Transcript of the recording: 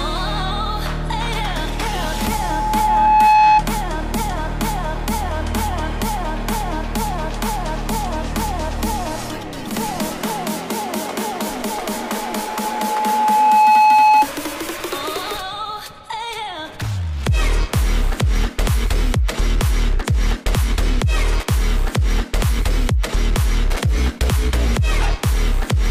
(no speech)